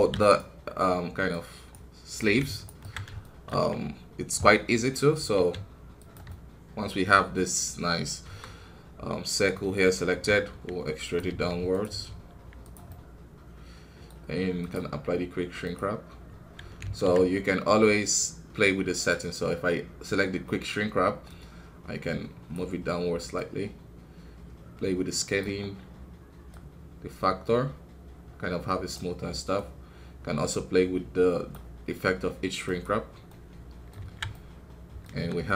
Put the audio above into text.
the kind of sleeves, it's quite easy too. So once we have this nice circle here selected, we'll extrude it downwards and can apply the quick shrink wrap. So you can always play with the settings. So if I select the quick shrink wrap, I can move it downwards slightly, play with the scaling, the factor, kind of have it smooth and stuff. Can also play with the effect of each shrink wrap, and we have